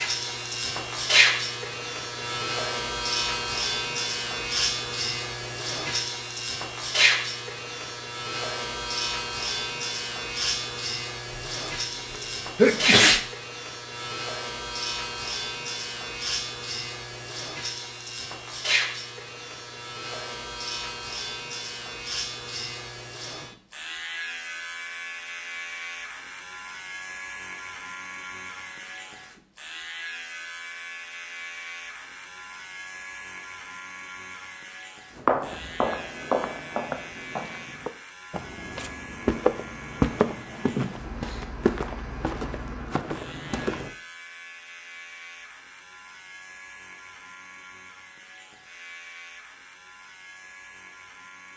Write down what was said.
(no speech)